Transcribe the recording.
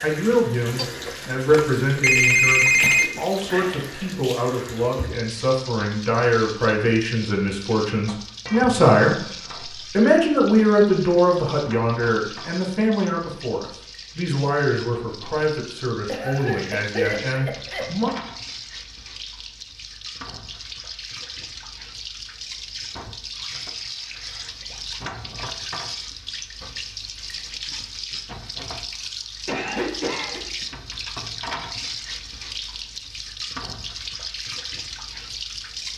I drilled him as representing all sorts of people out of luck and suffering dire privations and misfortunes. Now, sire, imagine that we are at the door of the hut yonder, and the family are before us. These wires were for private service only as yet, and